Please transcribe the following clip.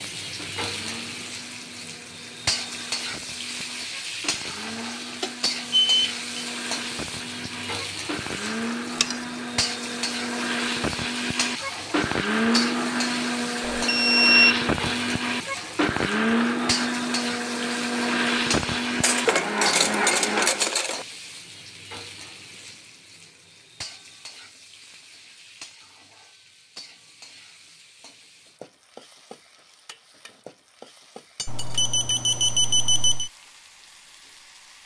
(no speech)